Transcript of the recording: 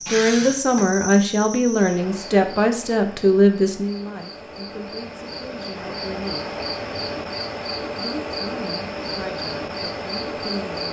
During the summer, I shall be learning step by step to live this new life in complete seclusion with Renee. "It is time," cried John quickly, putting his